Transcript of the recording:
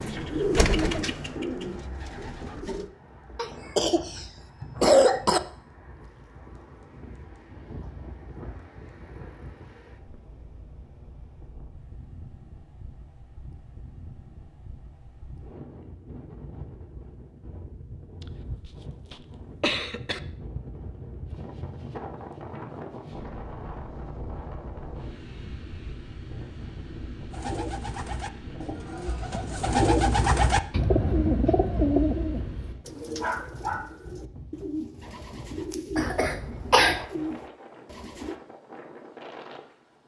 (no speech)